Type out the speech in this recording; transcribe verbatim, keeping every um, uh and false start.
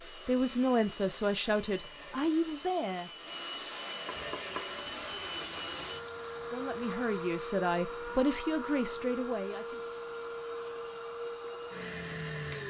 There was no answer, so I shouted, "Are you there?" "Don't let me hurry you," said I, "but if you agree straight away, I can..."